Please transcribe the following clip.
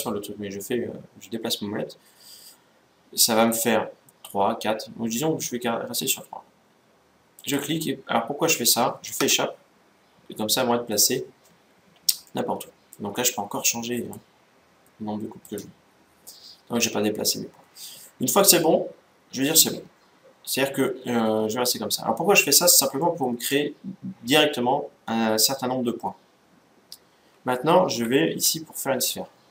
sur le truc, mais je déplace ma molette. Ça va me faire 3, 4, donc disons que je vais rester sur 3. Je clique, et alors pourquoi je fais ça? Je fais échappe, et comme ça, moi, de placer n'importe où. Donc là, je peux encore changer le nombre de coupes que je veux. Donc, je n'ai pas déplacé mes points. Une fois que c'est bon, je vais dire c'est bon. C'est-à-dire que je vais rester comme ça. Alors pourquoi je fais ça? C'est simplement pour me créer directement un certain nombre de points. Maintenant, je vais ici pour faire une sphère.